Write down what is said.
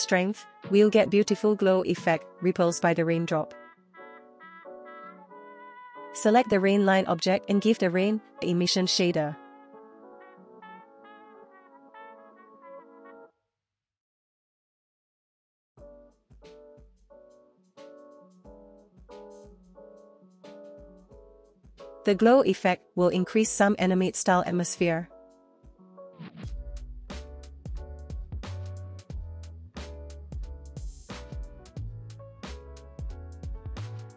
strength, we'll get beautiful glow effect, repulsed by the raindrop. Select the rain line object and give the rain emission shader. The glow effect will increase some animate-style atmosphere.